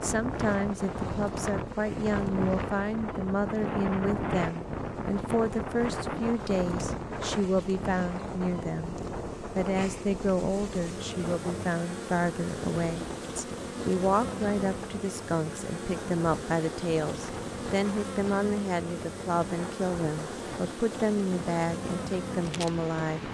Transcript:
Sometimes, if the pups are quite young, you will find the mother in with them, and for the first few days she will be found near them. But as they grow older, she will be found farther away. We walked right up to the skunks and picked them up by the tails, then hit them on the head with a club and kill them, or put them in the bag and take them home alive.